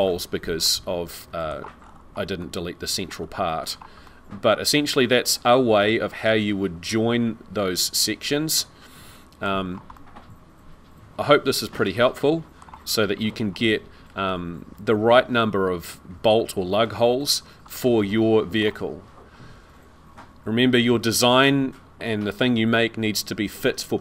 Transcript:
because of I didn't delete the central part. But essentially that's a way of how you would join those sections. I hope this is pretty helpful so that you can get the right number of bolt or lug holes for your vehicle. Remember, your design and the thing you make needs to be fit for